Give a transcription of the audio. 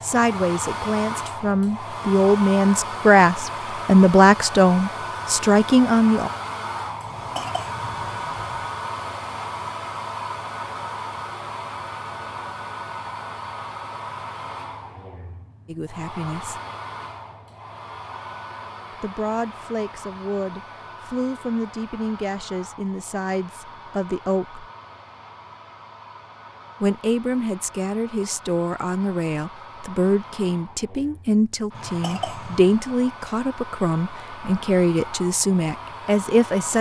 Sideways it glanced from the old man's grasp, and the black stone, striking on the with happiness. The broad flakes of wood flew from the deepening gashes in the sides of the oak. When Abram had scattered his store on the rail, the bird came tipping and tilting, daintily caught up a crumb, and carried it to the sumac, as if a